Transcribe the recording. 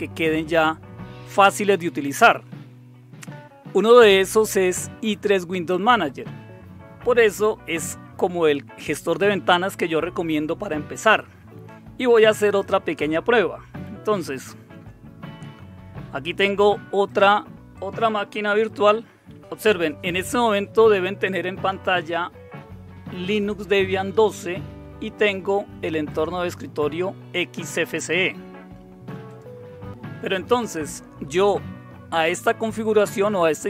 que queden ya fáciles de utilizar. Uno de esos es i3 Windows Manager. Por eso es como el gestor de ventanas que yo recomiendo para empezar. Y voy a hacer otra pequeña prueba. Entonces, aquí tengo otra máquina virtual. Observen, en este momento deben tener en pantalla Linux Debian 12 y tengo el entorno de escritorio XFCE. Pero entonces yo a esta configuración o a esta